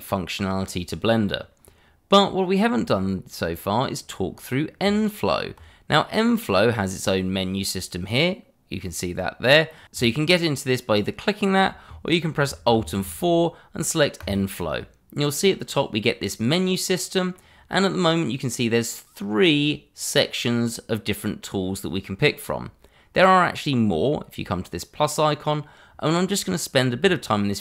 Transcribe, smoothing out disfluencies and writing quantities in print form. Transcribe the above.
functionality to Blender. But what we haven't done so far is talk through Enflow. Now Enflow has its own menu system here. You can see that there. So you can get into this by either clicking that, or you can press Alt and 4 and select Enflow. And you'll see at the top we get this menu system, and at the moment you can see there's 3 sections of different tools that we can pick from. There are actually more if you come to this plus icon, and I'm just going to spend a bit of time in this